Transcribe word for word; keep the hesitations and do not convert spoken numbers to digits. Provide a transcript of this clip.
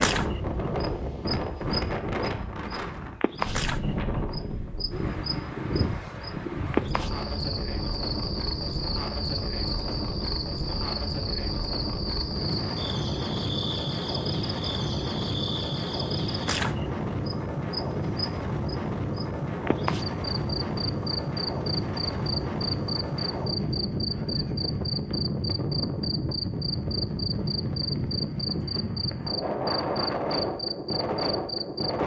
(no speech)